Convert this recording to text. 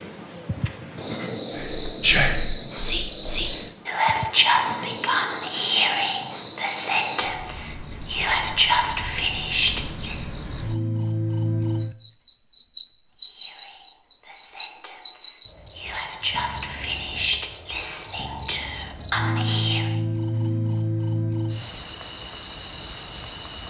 You have just begun hearing the sentence you have just finished. Hearing the sentence you have just finished listening to. Unhearing.